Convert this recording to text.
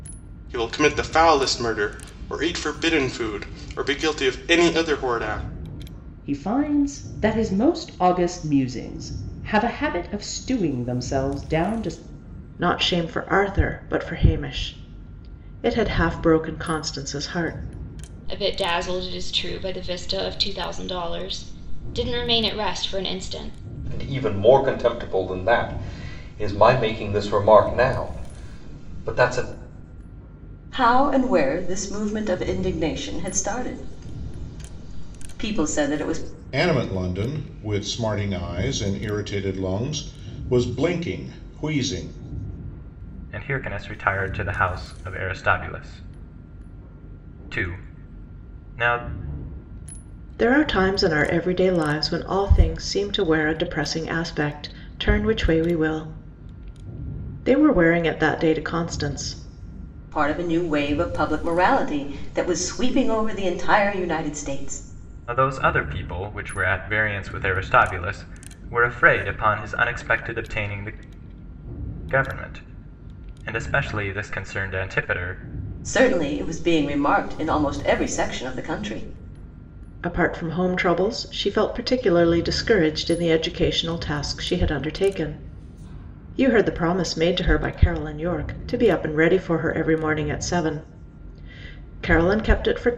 He will commit the foulest murder, or eat forbidden food, or be guilty of any other horrid act. He finds that his most august musings have a habit of stewing themselves down to not shame for Arthur, but for Hamish. It had half broken Constance's heart. A bit dazzled, it is true, by the vista of $2,000, didn't remain at rest for an instant. And even more contemptible than that is my making this remark now. But that's a... How and where this movement of indignation had started. People said that it was... Animate London, with smarting eyes and irritated lungs, was blinking, wheezing. And Hyrcanus retired to the house of Aristobulus. 2. Now... There are times in our everyday lives when all things seem to wear a depressing aspect, turn which way we will. They were wearing it that day to Constance. Part of a new wave of public morality that was sweeping over the entire United States. Those other people, which were at variance with Aristobulus, were afraid upon his unexpected obtaining the government, and especially this concerned Antipater. Certainly it was being remarked in almost every section of the country. Apart from home troubles, she felt particularly discouraged in the educational tasks she had undertaken. You heard the promise made to her by Caroline York to be up and ready for her every morning at 7. Caroline kept it for